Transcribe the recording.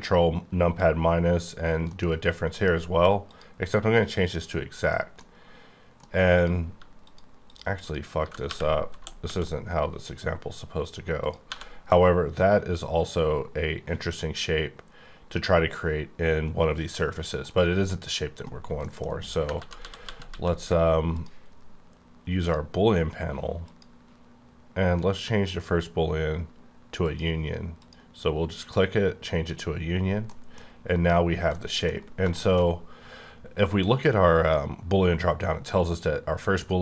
Control numpad minus and do a difference here as well, except I'm going to change this to exact. And actually fuck this up. This isn't how this example is supposed to go. However, that is also an interesting shape to try to create in one of these surfaces, but it isn't the shape that we're going for. So let's use our Boolean panel, and let's change the first Boolean to a union. So we'll just click it, change it to a union, and now we have the shape. And so if we look at our Boolean dropdown, it tells us that our first Boolean